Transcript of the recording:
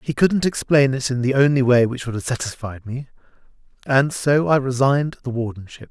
He couldn't explain it in the only way which would have satisfied me, and so I resigned the wardenship.